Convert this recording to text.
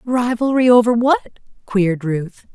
"Rivalry over what?" queried Ruth.